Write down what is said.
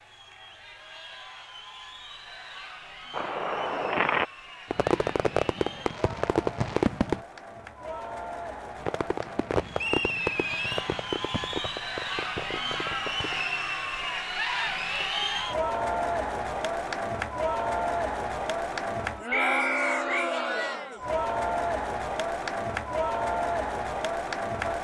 (no speech)